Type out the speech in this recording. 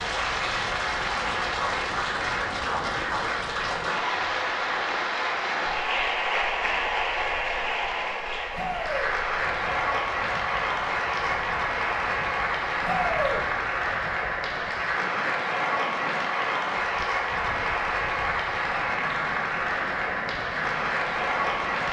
(no speech)